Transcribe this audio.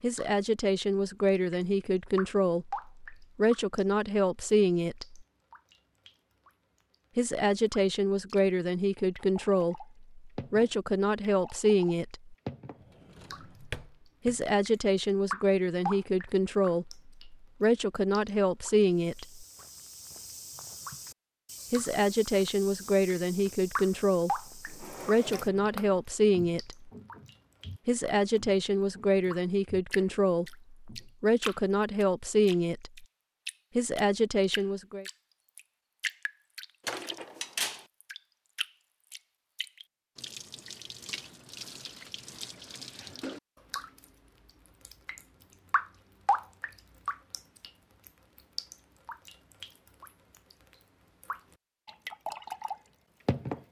His agitation was greater than he could control. Rachel could not help seeing it. His agitation was greater than he could control. Rachel could not help seeing it. His agitation was greater than he could control. Rachel could not help seeing it. His agitation was greater than he could control. Rachel could not help seeing it. His agitation was greater than he could control. Rachel could not help seeing it. His agitation was great.